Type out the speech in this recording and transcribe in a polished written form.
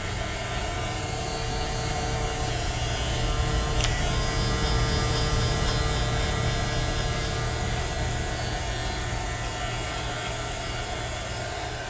(no speech)